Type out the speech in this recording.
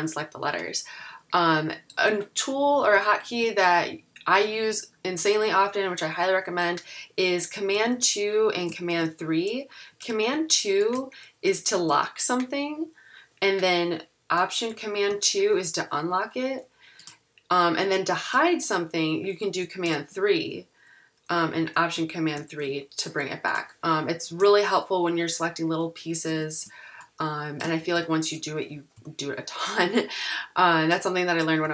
select the letters. A tool or a hotkey that I use insanely often, which I highly recommend, is Command 2 and Command 3. Command 2 is to lock something, and then Option Command 2 is to unlock it. And then to hide something, you can do Command 3 and Option Command 3 to bring it back. It's really helpful when you're selecting little pieces, and I feel like once you do it a ton. That's something that I learned when